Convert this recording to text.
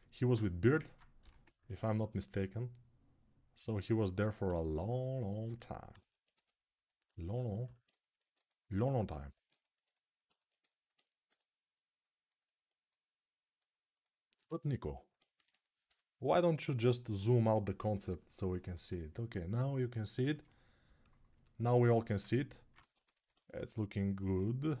He was with Beard, if I'm not mistaken. So he was there for a long time. Long time. But Nico, why don't you just zoom out the concept so we can see it? Okay, now you can see it. Now we all can see it. It's looking good.